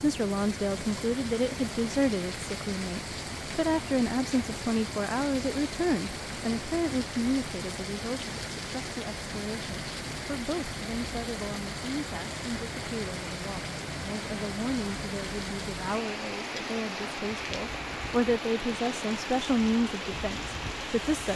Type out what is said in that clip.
Mr. Lonsdale concluded that it had deserted its sickly mate, but after an absence of 24 hours it returned, and apparently communicated the result of its successful exploration, for both then started along the same path and disappeared over the wall, as a warning to their would-be devourers that they are distasteful, or that they possess some special means of defense. But this